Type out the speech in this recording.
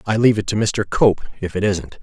I leave it to Mr. Cope if it isn't.